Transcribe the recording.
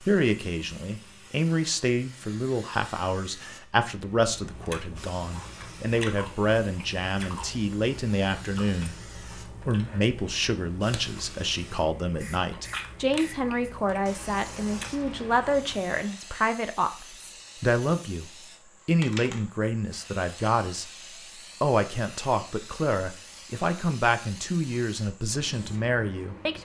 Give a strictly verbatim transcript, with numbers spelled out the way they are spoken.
Very occasionally, Amory stayed for little half hours after the rest of the court had gone, and they would have bread and jam and tea late in the afternoon, or maple sugar lunches, as she called them, at night. James Henry Cordyce sat in a huge leather chair in his private office. And I love you. Any latent greatness that I've got is... Oh, I can't talk, but Clara, if I come back in two years in a position to marry you... Baked